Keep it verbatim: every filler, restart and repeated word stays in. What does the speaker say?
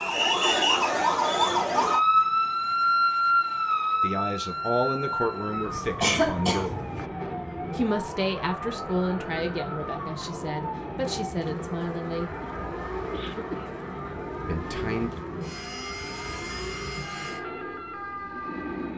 The eyes of all in the courtroom were fixed on Joel. "You must stay after school and try again, Rebecca," she said, but she said it smilingly. In time...